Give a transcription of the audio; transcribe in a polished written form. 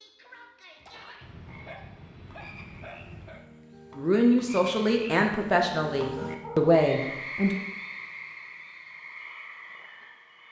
ruin you socially and professionally. Away and